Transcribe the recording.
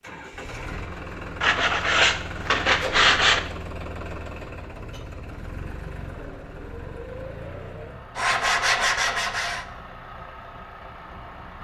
(no speech)